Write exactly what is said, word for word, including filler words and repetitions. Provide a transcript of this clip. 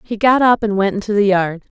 He got up and went into the yard.